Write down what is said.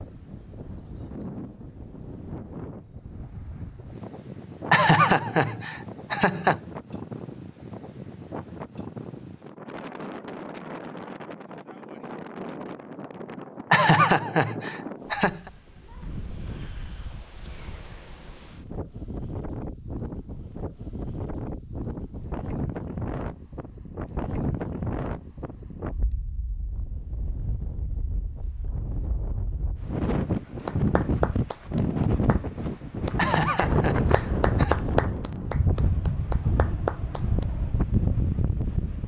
(no speech)